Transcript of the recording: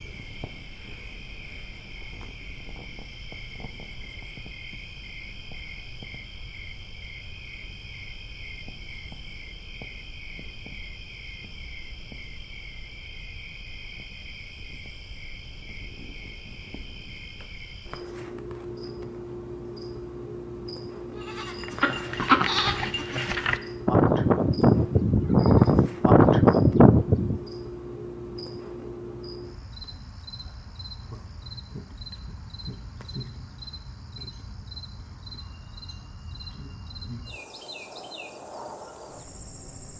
(no speech)